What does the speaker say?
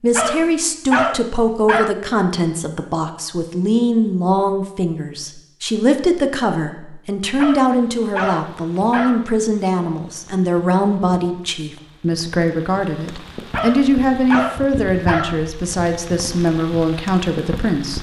Miss Terry stooped to poke over the contents of the box with lean, long fingers. She lifted the cover and turned out into her lap the long-imprisoned animals and their round-bodied chief. Miss Grey regarded it. And did you have any further adventures besides this memorable encounter with the prince?